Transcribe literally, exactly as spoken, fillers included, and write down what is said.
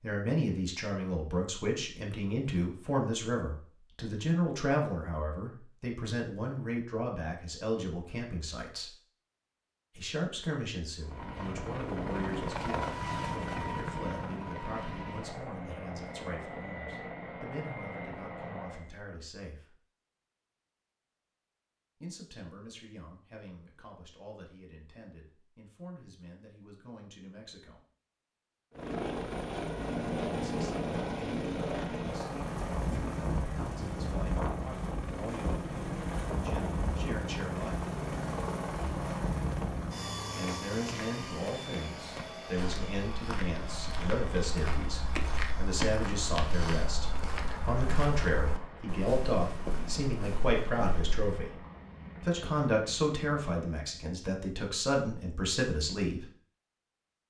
There are many of these charming old brooks which, emptying into, form this river. To the general traveler, however, they present one great drawback as eligible camping sites. A sharp skirmish ensued, in which one of the warriors was killed, while the other fled, leaving the property once more in the hands of its rightful owners. The men, however, did not come off entirely safe. In September, Mister Young, having accomplished all that he had intended, informed his men that he was going to New Mexico. There is an end to all things. There was an end to the dance and other festivities, and the savages sought their rest. On the contrary, he galloped off, seemingly quite proud of his trophy. Such conduct so terrified the Mexicans that they took sudden and precipitous leave.